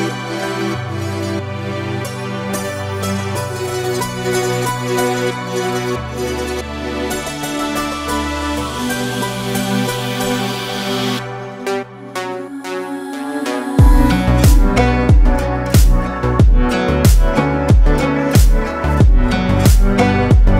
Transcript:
(no speech)